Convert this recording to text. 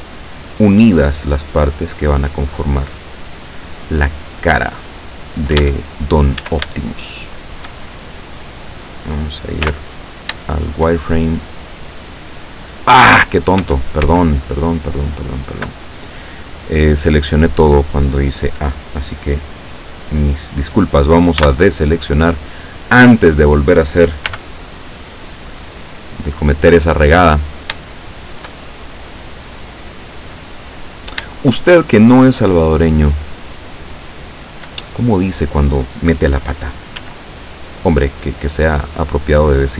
unidas las partes que van a conformar la cara de Don Optimus. Vamos a ir al wireframe. ¡Ah! ¡Qué tonto! Perdón. Seleccioné todo cuando hice A, así que mis disculpas. Vamos a deseleccionar antes de volver a cometer esa regada. Usted que no es salvadoreño, ¿cómo dice cuando mete la pata? Hombre, que sea apropiado de decir.